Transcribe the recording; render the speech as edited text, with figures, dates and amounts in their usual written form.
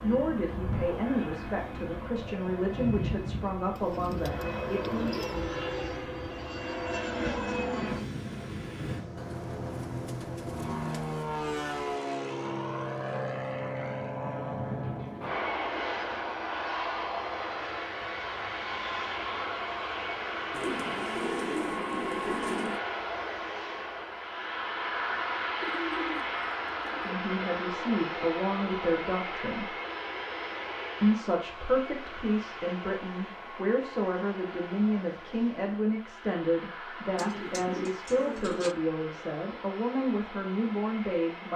Nor did he pay any respect to the Christian religion which had sprung up among the Hicks. He had received along with their doctrine. In such perfect peace in Britain, wheresoever the dominion of King Edwin extended, that, as is still proverbially said, a woman with her newborn babe